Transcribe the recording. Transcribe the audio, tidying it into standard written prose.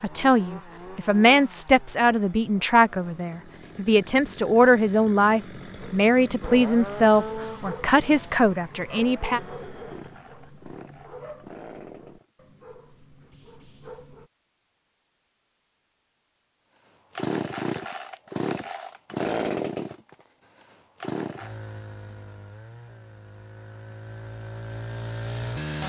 I tell you, if a man steps out of the beaten track over there, if he attempts to order his own life, marry to please himself, or cut his coat after any path,